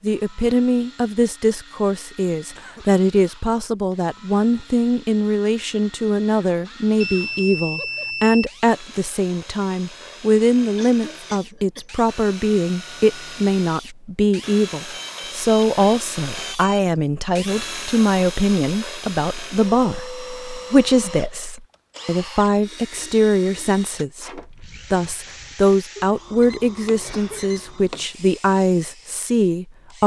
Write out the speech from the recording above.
The epitome of this discourse is that it is possible that one thing in relation to another may be evil, and at the same time, within the limits of its proper being, it may not be evil. So also, I am entitled to my opinion about the bar, which is this: the 5 exterior senses. Thus, those outward existences which the eyes see